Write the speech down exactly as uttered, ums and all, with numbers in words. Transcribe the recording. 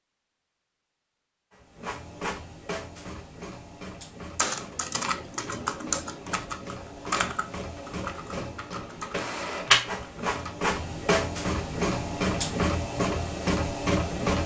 (no speech)